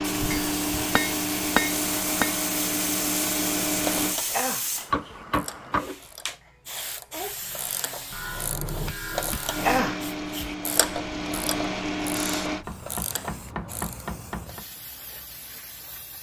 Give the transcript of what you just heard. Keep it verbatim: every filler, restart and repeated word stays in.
(no speech)